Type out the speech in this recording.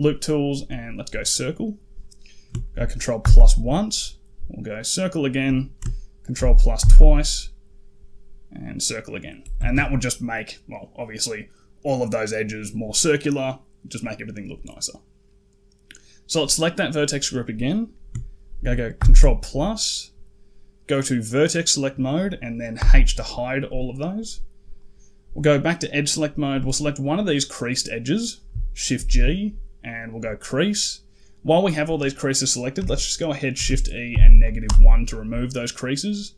loop tools, and let's go circle. Go control plus once. We'll go circle again, control plus twice, and circle again. And that will just make, well, obviously all of those edges more circular, just make everything look nicer. So let's select that vertex group again. Go control plus, go to vertex select mode, and then H to hide all of those. We'll go back to edge select mode. We'll select one of these creased edges, Shift G, and we'll go crease. While we have all these creases selected, let's just go ahead, Shift E and -1 to remove those creases.